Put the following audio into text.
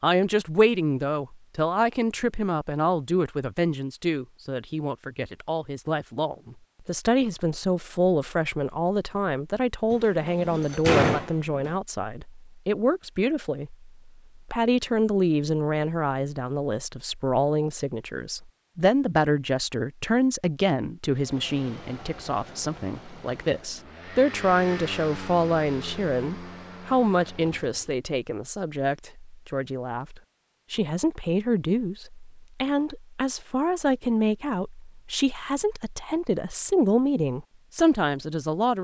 I am just waiting, though, till I can trip him up, and I'll do it with a vengeance, too, so that he won't forget it all his life long." The study has been so full of freshmen all the time that I told her to hang it on the door and let them join outside. It works beautifully. Patty turned the leaves and ran her eyes down the list of sprawling signatures. Then the battered jester turns again to his machine and ticks off something like this. They're trying to show Fräulein Scherin how much interest they take in the subject, Georgie laughed. She hasn't paid her dues. And, as far as I can make out, she hasn't attended a single meeting. Sometimes it is a lot